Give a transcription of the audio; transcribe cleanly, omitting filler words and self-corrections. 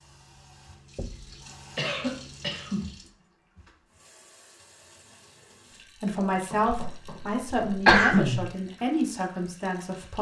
And for myself, I certainly never shot in any circumstance of